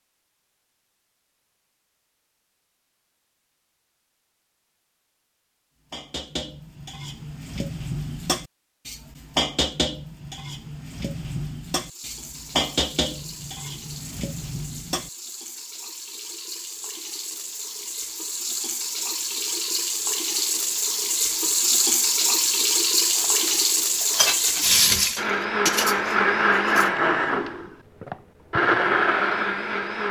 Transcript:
(no speech)